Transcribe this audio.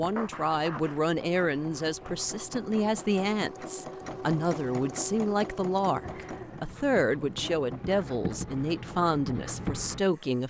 One tribe would run errands as persistently as the ants. Another would sing like the lark. A third would show a devil's innate fondness for stoking a